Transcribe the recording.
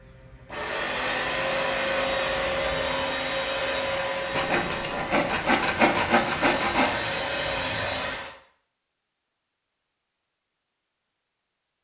(no speech)